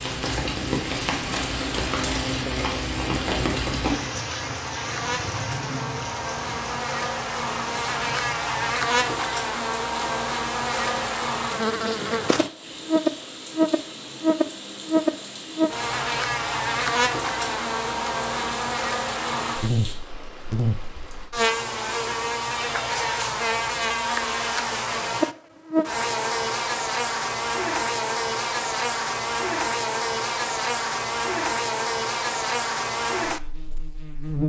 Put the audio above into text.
(no speech)